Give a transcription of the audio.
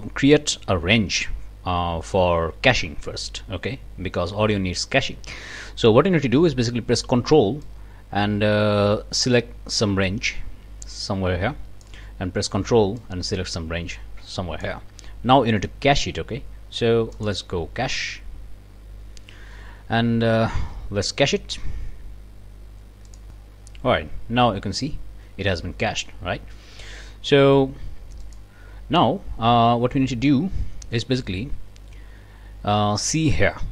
create a range for caching first, okay, because audio needs caching. So what you need to do is basically press Control and select some range somewhere here, and press Control and select some range somewhere here. Now you need to cache it, okay. So let's go cache, and let's cache it. Alright, now you can see it has been cached, right? So now what we need to do is basically see here,